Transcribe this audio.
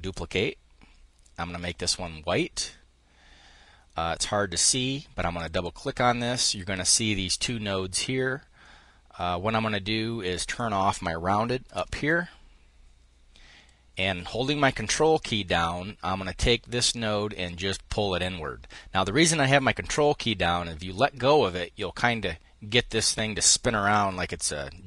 duplicate. I'm going to make this one white. It's hard to see, but I'm going to double click on this. You're going to see these two nodes here. What I'm going to do is turn off my rounded up here, and holding my control key down, I'm going to take this node and just pull it inward. Now the reason I have my control key down, if you let go of it, you'll kind of get this thing to spin around like it's a